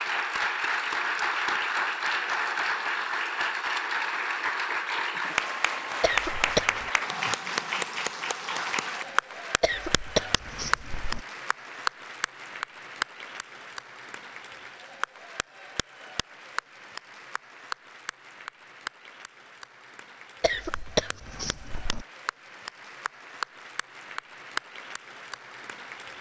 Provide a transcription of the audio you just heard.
(no speech)